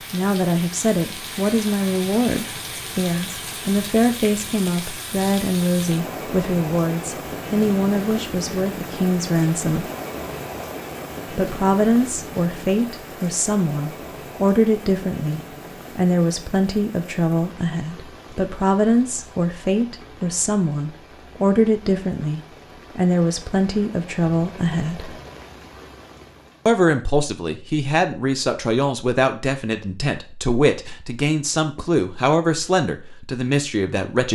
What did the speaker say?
"Now that I have said it, what is my reward?" he asked, and the fair face came up, red and rosy, with rewards, any one of which was worth a king's ransom. But Providence, or fate, or someone, ordered it differently, and there was plenty of trouble ahead. But Providence, or fate, or someone, ordered it differently, and there was plenty of trouble ahead. However impulsively, he hadn't reset Troyon's without definite intent, to wit, to gain some clue, however slender, to the mystery of that wretched